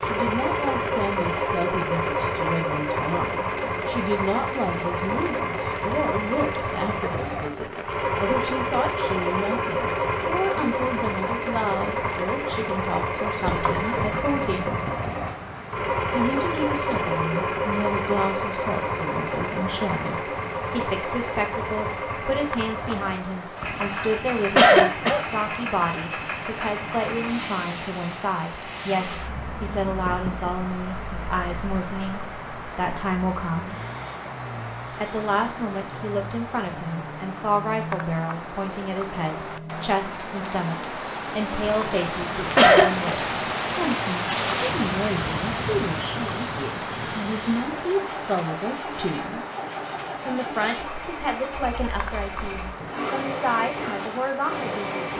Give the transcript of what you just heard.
She did not like Stanley's stealthy visits to Redwing's Farm. She did not like his moods or looks after those visits, although she thought she knew nothing. Poor uncle died of love, or chicken pox, or something, at 40. He went into the supper room and had a glass of seltzer and opened sherry. He fixed his spectacles, put his hands behind him, and stood there with his little stocky body, his head slightly inclined to one side. "Yes," he said aloud and solemnly, his eyes moistening, "that time will come." At the last moment he looked in front of him and saw rifle barrels pointing at his head, chest, and stomach, and pale faces with trembling lips. Fancy him wondering who she was with, and his mouth looked vulgar, too. From the front, his head looked like an upright V. From the side, like a horizontal V.